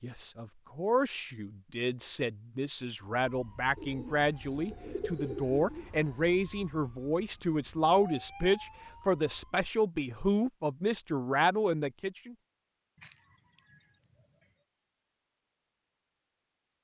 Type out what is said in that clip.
"Yes, of course you did," said Mrs. Rattle, backing gradually to the door and raising her voice to its loudest pitch for the special behoof of Mr. Rattle in the kitchen.